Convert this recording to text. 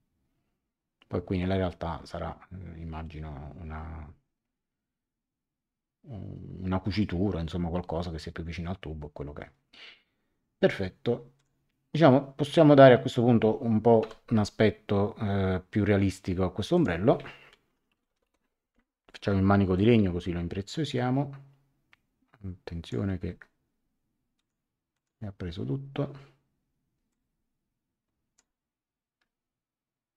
Poi qui nella realtà sarà, immagino, una cucitura, insomma qualcosa che sia più vicino al tubo, quello che è. Perfetto. Diciamo, possiamo dare a questo punto un po' un aspetto più realistico a questo ombrello. Facciamo il manico di legno così lo impreziosiamo. Attenzione che mi ha preso tutto.